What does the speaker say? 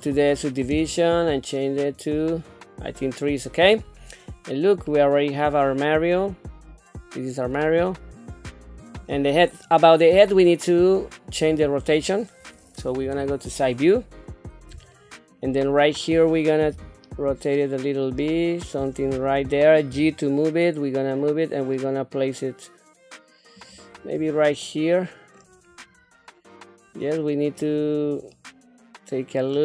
to the subdivision and change it to, I think 3 is okay. And look, we already have our Mario. This is our Mario. And the head, about the head, we need to change the rotation. So we're gonna go to side view. And then right here, we're gonna rotate it a little bit, something right there. G to move it. We're gonna move it and we're gonna place it maybe right here. Yes, we need to take a look.